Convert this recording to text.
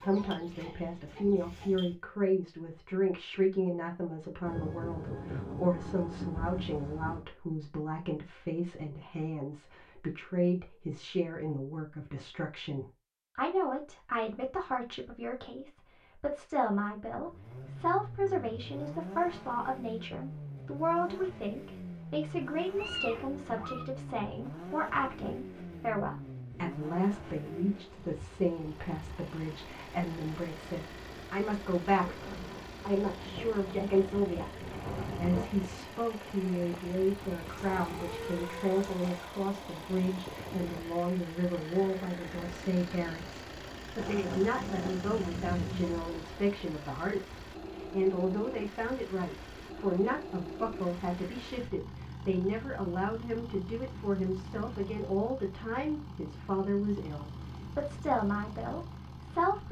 Sometimes they passed a female fury crazed with drink, shrieking anathemas upon the world, or some slouching lout whose blackened face and hands betrayed his share in the work of destruction. I know it. I admit the hardship of your case. But still, my Bill, self-preservation is the first law of nature. The world, we think, makes a great mistake on the subject of saying, or acting, farewell. At last they reached the Seine past the bridge, and Limbrick said, I must go back. I am not sure of Jack and Sylvia. As he spoke, he made way for a crowd which came trampling across the bridge and along the river wall by the D'Orsay barracks. But they did not let him go without a general inspection of the harness. And although they found it right, for not a buckle had to be shifted, they never allowed him to do it for himself again all the time his father was ill. But still, my Bill, self